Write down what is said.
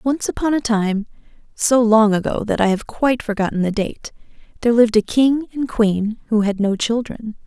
Once upon a time, so long ago that I have quite forgotten the date, there lived a king and queen who had no children.